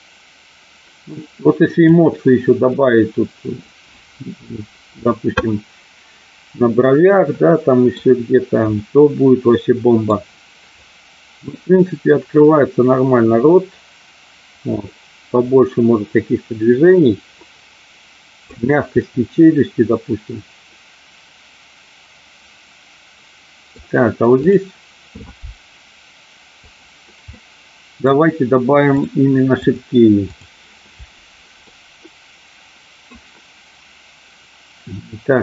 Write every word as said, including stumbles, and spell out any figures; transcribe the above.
Вот если эмоции еще добавить, тут, допустим, на бровях, да, там еще где-то, то будет вообще бомба. В принципе, открывается нормально рот. Вот. Побольше, может, каких-то движений. Мягкости челюсти, допустим. Так, а вот здесь давайте добавим именно шипкеи. Так.